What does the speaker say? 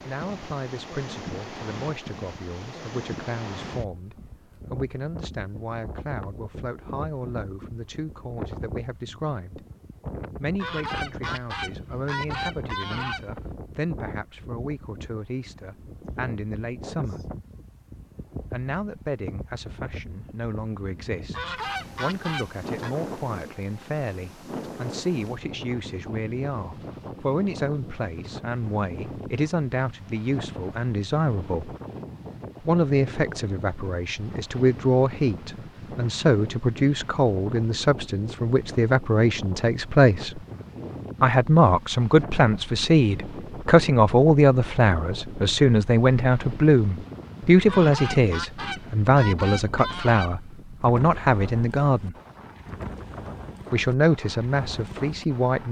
Now apply this principle to the moisture globules of which a cloud is formed, and we can understand why a cloud will float high or low from the two causes that we have described. Many great country houses are only inhabited in winter, then perhaps for a week or two at Easter, and in the late summer. And now that bedding as a fashion no longer exists, one can look at it more quietly and fairly, and see what its uses really are. For in its own place and way, it is undoubtedly useful and desirable. One of the effects of evaporation is to withdraw heat, and so to produce cold in the substance from which the evaporation takes place. I had marked some good plants for seed, cutting off all the other flowers as soon as they went out of bloom. Beautiful as it is, and valuable as a cut flower, I will not have it in the garden. We shall notice a mass of fleecy white